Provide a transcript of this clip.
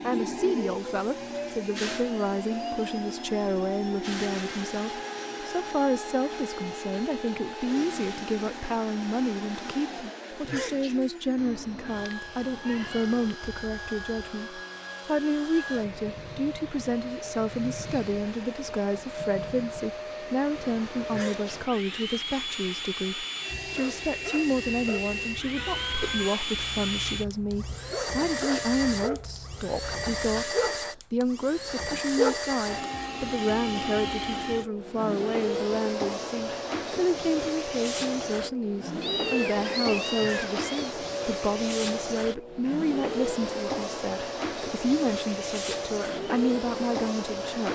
"I'm a seedy old fellow," said the victim, rising, pushing his chair away and looking down at himself. "So far as self is concerned, I think it would be easier to give up power and money than to keep them. What you say is most generous and kind. I don't mean for a moment to correct your judgment. Hardly a week later, duty presented itself in his study under the disguise of Fred Vincy, now returned from Omnibus College with his bachelor's degree. She respects you more than anyone, and she would not put you off with fun as she does me. Decidedly I am an old stork, he thought. The young growths were pushing me aside, but the ram carried the two children far away into land and sea, till he came to Nicasia and Chersonese, and there Harry fell into the sea. Could bother you in this way, but Mary won't listen to what you said. If you mentioned the subject to her, I mean about my going into the church,